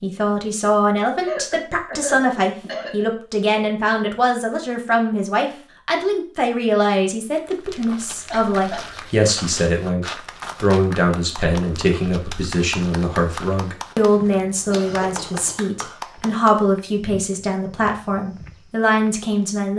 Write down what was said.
He thought he saw an elephant that practised on a fife. He looked again and found it was a letter from his wife. At length I realise, he said, the bitterness of life. Yes, he said at length, throwing down his pen and taking up a position on the hearth rug. The old man slowly rose to his feet and hobbled a few paces down the platform. The lines came to my lips.